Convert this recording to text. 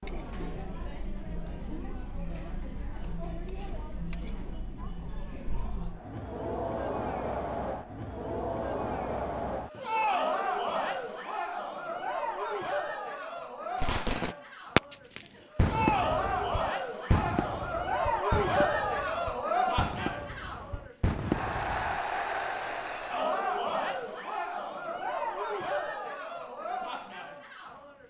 (no speech)